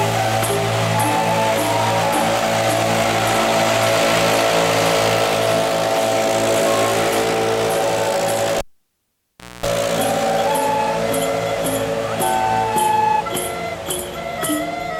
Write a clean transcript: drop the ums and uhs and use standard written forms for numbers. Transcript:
(no speech)